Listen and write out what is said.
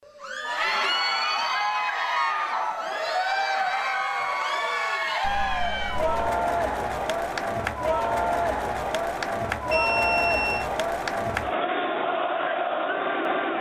(no speech)